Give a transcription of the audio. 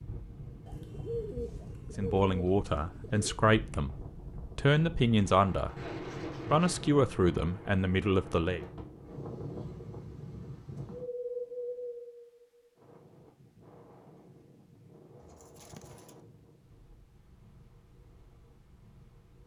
in boiling water, and scrape them. Turn the pinions under. Run a skewer through them and the middle of the leg.